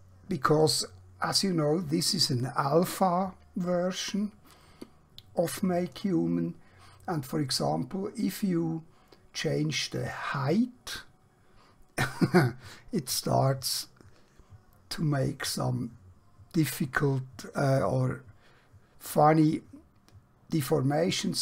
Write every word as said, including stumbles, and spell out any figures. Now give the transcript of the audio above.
because, as you know, this is an alpha version of MakeHuman, and for example, if you change the height, it starts to make some difficult uh, or funny deformations.